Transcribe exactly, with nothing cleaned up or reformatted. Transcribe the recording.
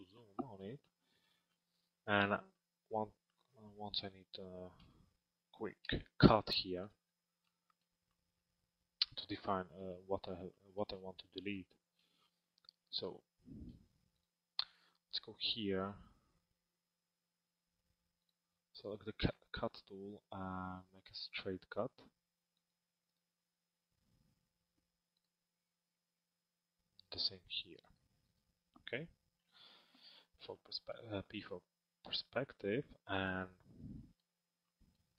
zoom on it, and one, once I need a quick cut here to define uh, what I have, what I want to delete. So let's go here, select the cut tool and make a straight cut. The same here. Okay, for perspe uh, P for perspective, and